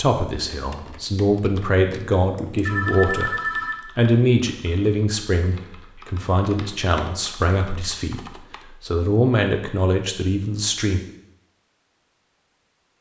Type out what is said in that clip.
top of this hill, St. Alban prayed that God would give him water, and immediately a living spring confined in its channel sprang up at his feet, so that all men acknowledged that even the stream